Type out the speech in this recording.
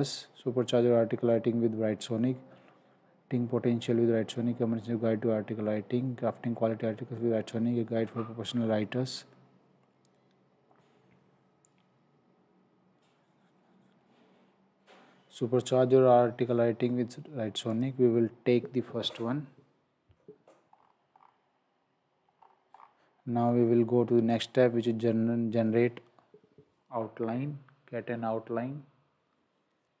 Supercharger article lighting with bright sonic. Potential with right sonic. Comprehensive guide to article lighting. Crafting quality articles with right sonic. A guide for professional writers. Supercharger article lighting with right sonic. We will take the first one. Now we will go to the next step, which is generate outline. Get an outline.